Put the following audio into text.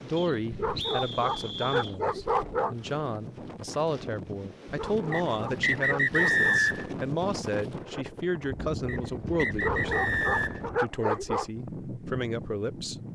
Dory had a box of dominoes, and John a solitaire board. I told Ma that she had on bracelets, and Ma said she feared your cousin was a worldly person, retorted Cece, firming up her lips.